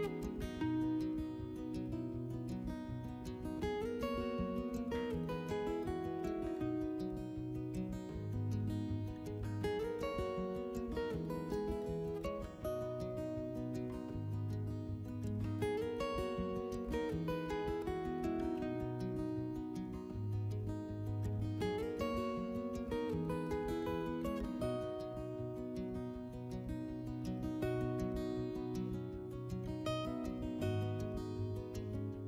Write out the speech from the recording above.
(no speech)